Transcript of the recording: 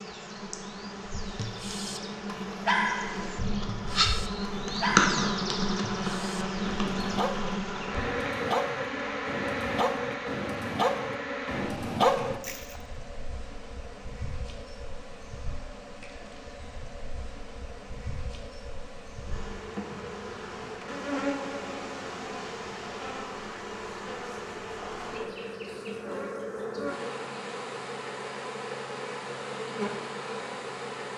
(no speech)